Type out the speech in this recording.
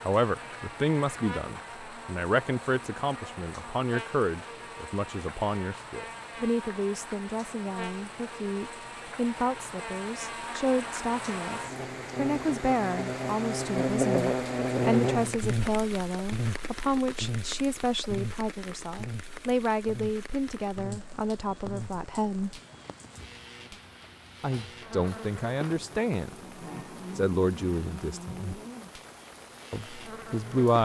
However, the thing must be done, and I reckon for its accomplishment upon your courage as much as upon your skill. Beneath a loose, thin dressing gown, her feet, in felt slippers, showed stockingless. Her neck was bare, almost to her bosom, and the tresses of pale yellow, upon which she especially prided herself, lay raggedly pinned together on the top of her flat head. I don't think I understand, said Lord Julian distantly. His blue eyes